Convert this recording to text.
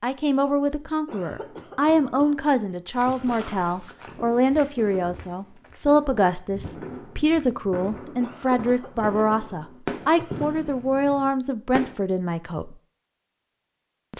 I came over with a conqueror. I am own cousin to Charles Martel, Orlando Furioso, Philip Augustus, Peter the Cruel, and Frederick Barbarossa. I quarter the royal arms of Brentford in my coat."